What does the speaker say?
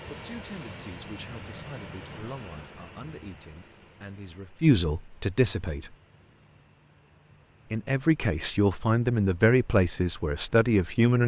But two tendencies which help decidedly to prolong life are undereating and his refusal to dissipate. In every case you'll find them in the very places where a study of human